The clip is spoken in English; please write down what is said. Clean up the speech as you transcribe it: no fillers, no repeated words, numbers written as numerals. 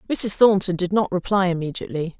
Mrs. Thornton did not reply immediately.